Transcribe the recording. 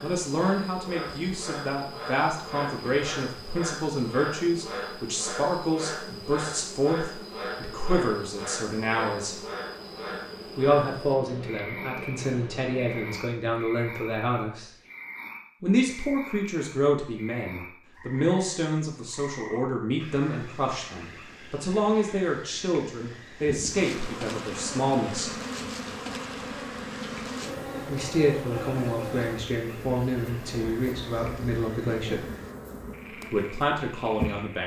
Let us learn how to make use of that vast conflagration of principles and virtues which sparkles, bursts forth, and quivers at certain hours. We all had falls into them, Atkinson and Teddy Evans going down the length of their harness. When these poor creatures grow to be men, the millstones of the social order meet them and crush them. But so long as they are children, they escape because of their smallness. We steered from the Commonwealth Grange during the forenoon until we reached about the middle of the glacier. We had planted a colony on the bank.